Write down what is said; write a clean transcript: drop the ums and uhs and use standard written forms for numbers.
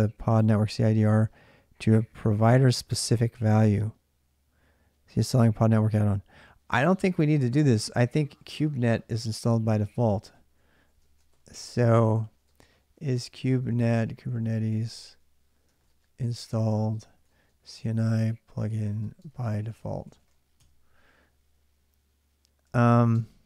the pod network CIDR to a provider-specific value. See, selling pod network add-on. I don't think we need to do this. I think CubeNet is installed by default. So is CubeNet, Kubernetes installed CNI plugin by default?